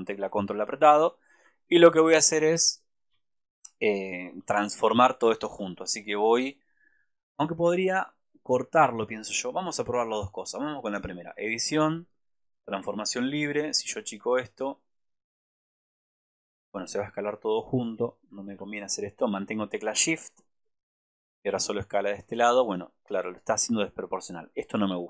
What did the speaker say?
tecla control apretado. Y lo que voy a hacer es transformar todo esto junto. Así que voy, aunque podría cortarlo, pienso yo. Vamos a probar las dos cosas. Vamos con la primera. Edición, transformación libre. Si yo achico esto, bueno, se va a escalar todo junto. No me conviene hacer esto. Mantengo tecla Shift. Y ahora solo escala de este lado. Bueno, claro, lo está haciendo desproporcional. Esto no me gusta.